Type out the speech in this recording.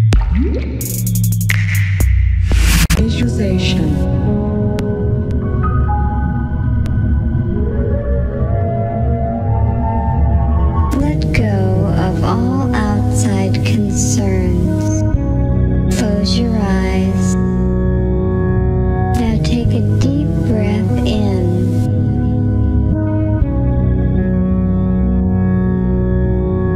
Visualization. Let go of all outside concerns. Close your eyes. Now take a deep breath in.